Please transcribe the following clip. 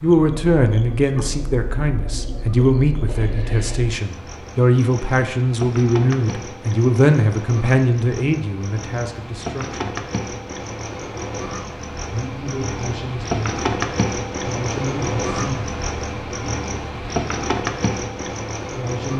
You will return and again seek their kindness, and you will meet with their detestation. Your evil passions will be renewed, and you will then have a companion to aid you in the task of destruction.